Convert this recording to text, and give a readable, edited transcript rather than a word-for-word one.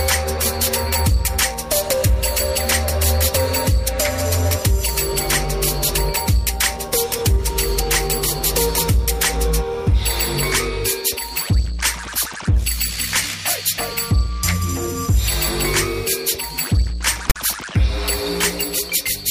(no speech)